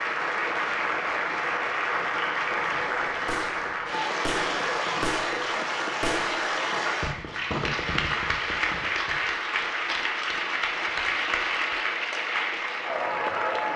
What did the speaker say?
(no speech)